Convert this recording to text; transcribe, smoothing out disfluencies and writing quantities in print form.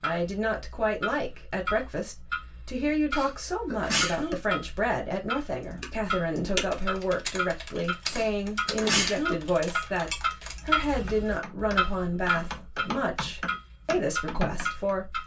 I did not quite like, at breakfast, to hear you talk so much about the French bread at Northanger." Catherine took up her work directly, saying in a dejected voice that her head did not run upon Bath much. This request, for